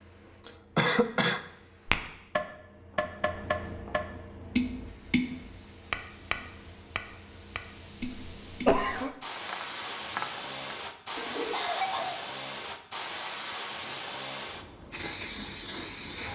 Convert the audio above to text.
(no speech)